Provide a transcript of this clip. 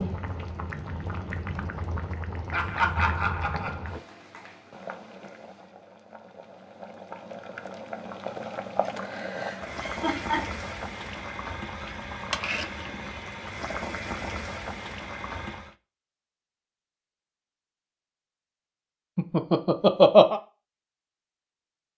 (no speech)